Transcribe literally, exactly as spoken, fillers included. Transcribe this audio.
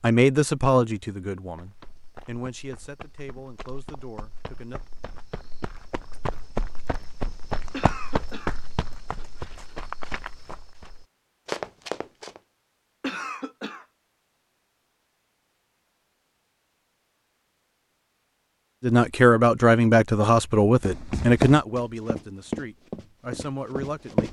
I made this apology to the good woman, and when she had set the table and closed the door, took a note. Did not care about driving back to the hospital with it, and it could not well be left in the street. I somewhat reluctantly